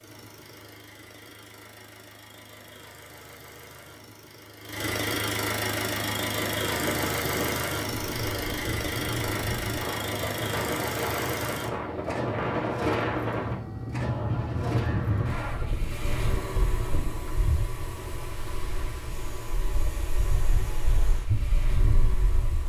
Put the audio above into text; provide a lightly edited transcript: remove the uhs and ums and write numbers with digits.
(no speech)